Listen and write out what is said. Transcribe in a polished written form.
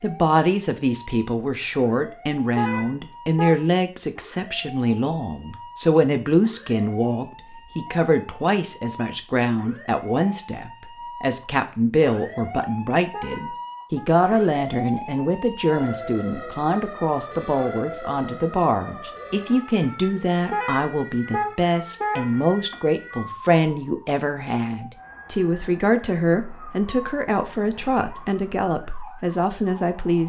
The bodies of these people were short and round, and their legs exceptionally long. So when a Blueskin walked, he covered twice as much ground at one step as Captain Bill or Button Bright did. He got a lantern and with a German student climbed across the bulwarks onto the barge. "If you can do that, I will be the best and most grateful friend you ever had." T with regard to her, and took her out for a trot and a gallop as often as I pleased.